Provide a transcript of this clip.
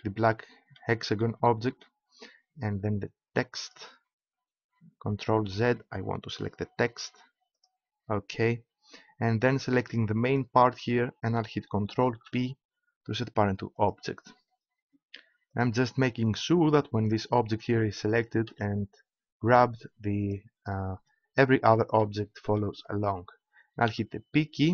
the black hexagon object, and then the text. Control Z, I want to select the text. OK, and then selecting the main part here, and I'll hit Control P to set parent to object. I'm just making sure that when this object here is selected and grabbed, every other object follows along. I'll hit the P key